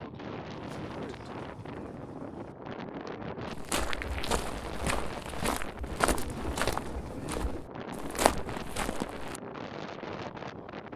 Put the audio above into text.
(no speech)